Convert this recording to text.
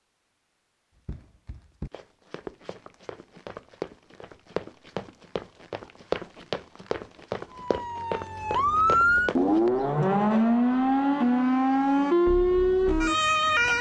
(no speech)